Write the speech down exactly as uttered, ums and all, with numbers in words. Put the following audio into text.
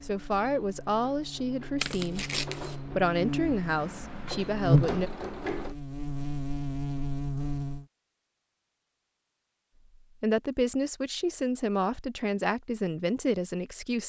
So far it was all as she had foreseen, but on entering the house she beheld what no and that the business which she sends him off to transact is invented as an excuse